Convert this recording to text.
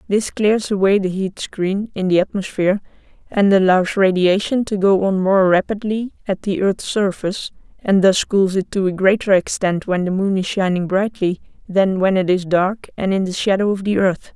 This clears away the heat screen in the atmosphere and allows radiation to go on more rapidly at the Earth's surface, and thus cools it to a greater extent when the moon is shining brightly than when it is dark and in the shadow of the Earth.